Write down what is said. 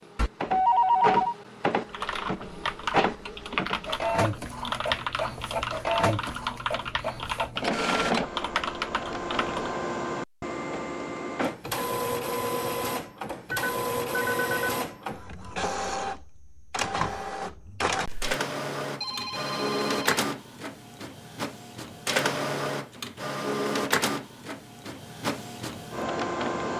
(no speech)